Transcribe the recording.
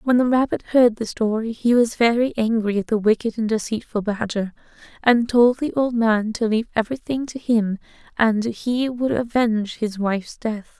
When the rabbit heard the story, he was very angry at the wicked and deceitful badger, and told the old man to leave everything to him, and he would avenge his wife's death.